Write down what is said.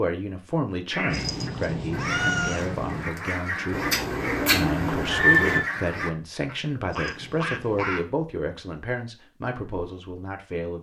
"You are uniformly charming," cried he, with an air of awkward gallantry, "and I am persuaded that when sanctioned by the express authority of both your excellent parents, my proposals will not fail of